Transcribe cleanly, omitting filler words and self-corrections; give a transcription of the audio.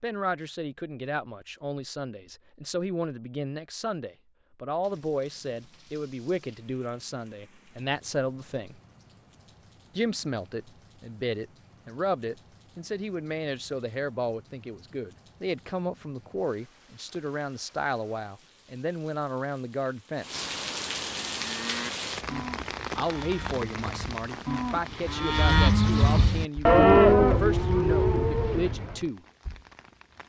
Ben Rogers said he couldn't get out much, only Sundays, and so he wanted to begin next Sunday. But all the boys said it would be wicked to do it on Sunday, and that settled the thing. Jim smelt it, and bit it, and rubbed it, and said he would manage so the hairball would think it was good. They had come up from the quarry and stood around the stile a while, and then went on around the garden fence. "I'll lay for you, my smarty. If I catch you about that stool, I'll can you. First, you know, you'll get religion, too."